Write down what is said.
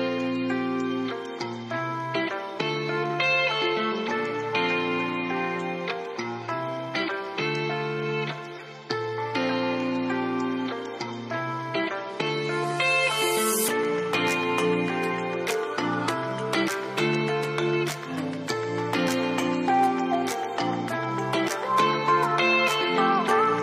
(no speech)